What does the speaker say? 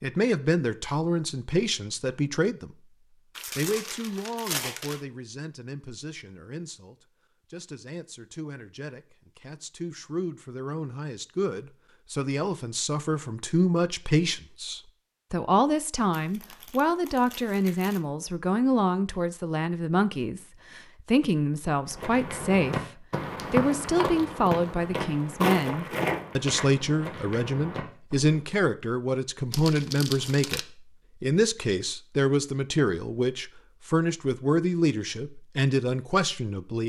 It may have been their tolerance and patience that betrayed them. They wait too long before they resent an imposition or insult. Just as ants are too energetic and cats too shrewd for their own highest good, so the elephants suffer from too much patience. So all this time, while the doctor and his animals were going along towards the land of the monkeys, thinking themselves quite safe, they were still being followed by the king's men. Legislature, a regiment, is in character what its component members make it. In this case, there was the material which, furnished with worthy leadership, ended unquestionably